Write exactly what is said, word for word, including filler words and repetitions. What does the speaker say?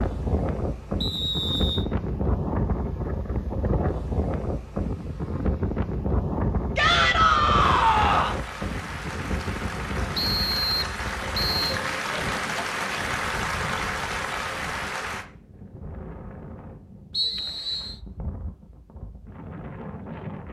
(no speech)